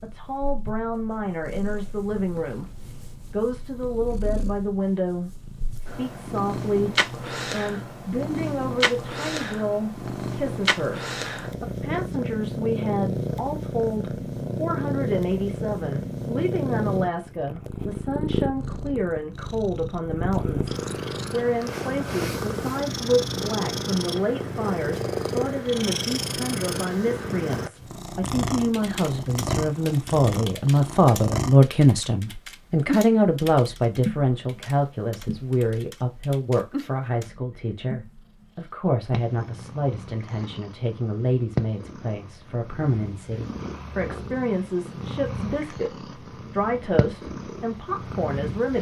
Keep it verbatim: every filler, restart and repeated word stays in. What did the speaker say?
A tall brown miner enters the living room, goes to the little bed by the window, speaks softly, and, bending over the tiny girl, kisses her. Of passengers, we had, all told, four hundred eighty-seven. Leaving Unalaska, the sun shone clear and cold upon the mountains, where in places the sides looked black from the late fires started in the deep tundra by miscreants. I think you knew my husband, Sir Evelyn Farley, and my father, Lord Kynaston. And cutting out a blouse by differential calculus is weary, uphill work for a high school teacher. Of course, I had not the slightest intention of taking a lady's maid's place for a permanency. For experiences, ship's biscuit, dry toast, and popcorn as remedy.